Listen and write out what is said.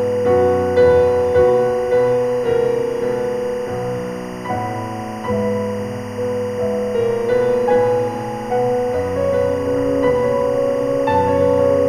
(no speech)